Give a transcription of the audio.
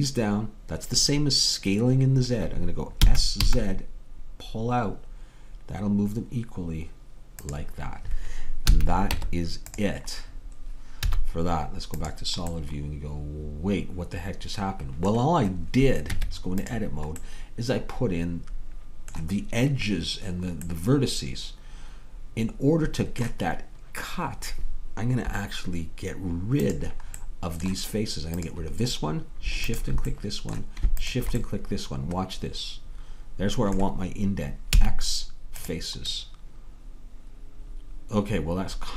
down. That's the same as scaling in the Z. I'm going to go SZ, pull out. That'll move them equally like that. And that is it for that. Let's go back to solid view and you go, wait, what the heck just happened? Well, all I did, let's go into edit mode, is I put in the edges and the vertices. In order to get that cut, I'm going to actually get rid of these faces. I'm going to get rid of this one, shift and click this one, shift and click this one. Watch this. There's where I want my indent, X faces. Okay, well that's